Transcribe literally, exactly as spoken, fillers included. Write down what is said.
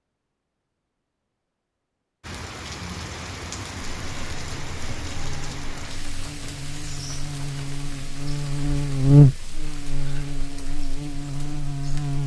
(no speech)